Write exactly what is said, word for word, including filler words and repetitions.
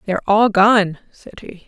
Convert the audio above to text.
"They're all gone," said he.